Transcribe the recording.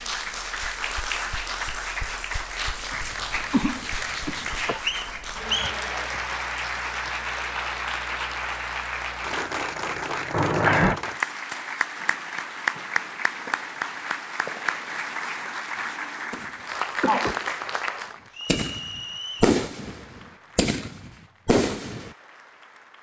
(no speech)